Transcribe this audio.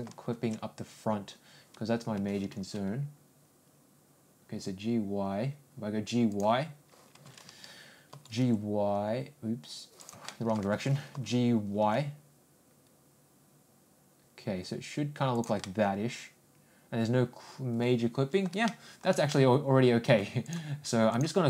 clipping up the front, because that's my major concern. Okay, so GY, if I go GY, oops, the wrong direction, GY. Okay, so it should kind of look like that-ish. And there's no major clipping. Yeah, that's actually already okay. So I'm just going